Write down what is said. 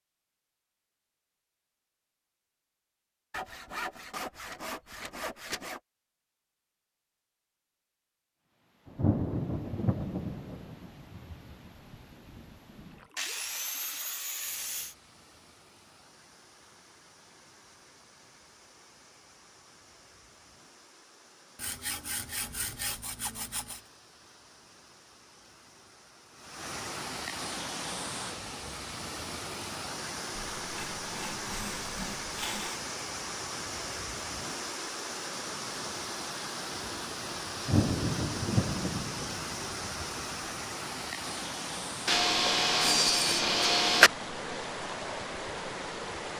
(no speech)